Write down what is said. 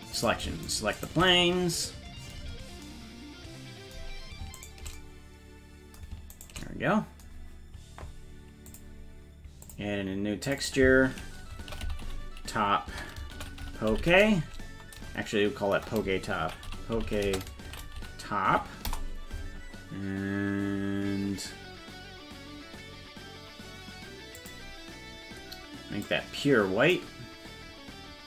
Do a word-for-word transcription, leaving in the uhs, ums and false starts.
Selection. Select the planes. There we go. And a new texture. Top. Poke. Actually, we'll call that Poke Top. Poke Top. And make that pure white.